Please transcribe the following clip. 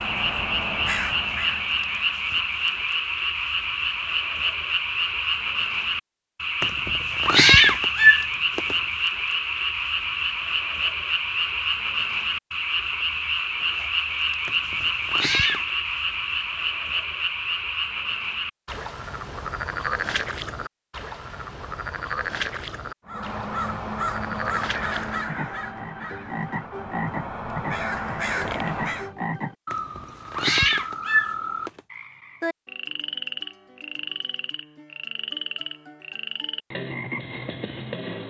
(no speech)